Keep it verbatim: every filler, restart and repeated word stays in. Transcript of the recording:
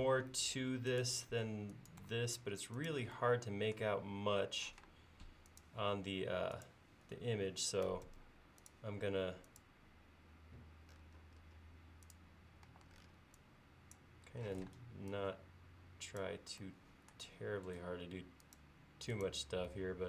more to this than this, but it's really hard to make out much on the uh, the image, so I'm gonna kind of not try too terribly hard to do too much stuff here, but